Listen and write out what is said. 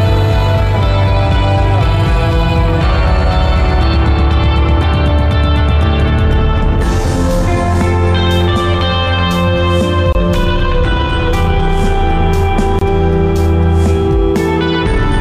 (no speech)